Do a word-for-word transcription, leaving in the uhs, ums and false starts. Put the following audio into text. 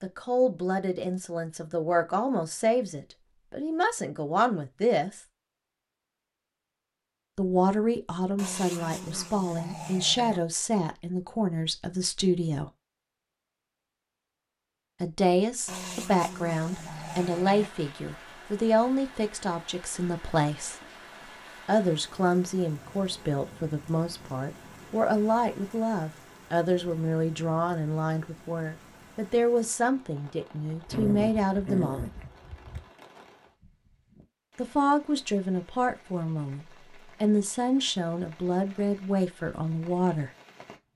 The cold-blooded insolence of the work almost saves it, but he mustn't go on with this. The watery autumn sunlight was falling, and shadows sat in the corners of the studio. A dais, a background, and a lay figure were the only fixed objects in the place. Others, clumsy and coarse-built for the most part, were alight with love. Others were merely drawn and lined with work. But there was something, Dick knew, to be made out of them all. The fog was driven apart for a moment, and the sun shone a blood-red wafer on the water.